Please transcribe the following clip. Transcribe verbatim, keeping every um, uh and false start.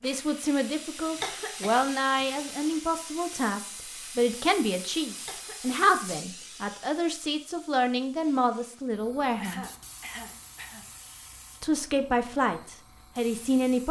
This would seem a difficult, well-nigh an impossible task, but it can be achieved, and has been, at other seats of learning than modest little Wareham. To escape by flight, had he seen any